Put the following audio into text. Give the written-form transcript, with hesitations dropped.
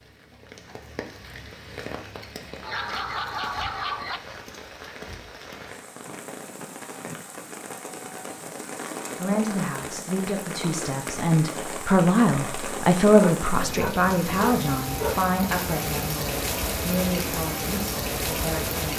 I ran to the house, leaped up the 2 steps, and, Carlyle, I fell over the prostrate body of Haljan, fine upright down the nearly fall to the